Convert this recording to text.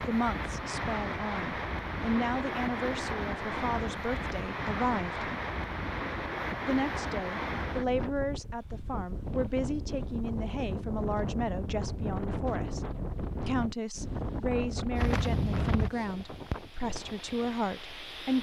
The months sped on, and now the anniversary of her father's birthday arrived. The next day, the laborers at the farm were busy taking in the hay from a large meadow just beyond the forest. The Countess raised Mary gently from the ground, pressed her to her heart, and